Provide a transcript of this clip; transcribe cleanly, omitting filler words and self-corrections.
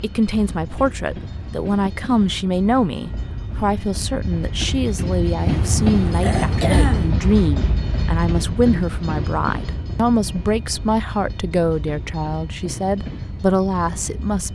It contains my portrait, that when I come she may know me, for I feel certain that she is the lady I have seen night after night in dream, and I must win her for my bride. It almost breaks my heart to go, dear child, she said, but alas, it must